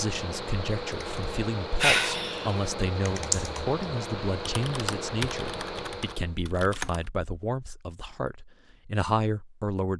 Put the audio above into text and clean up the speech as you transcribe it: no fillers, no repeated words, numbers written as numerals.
Physicians conjecture from feeling the pulse, unless they know that according as the blood changes its nature, it can be rarefied by the warmth of the heart in a higher or lower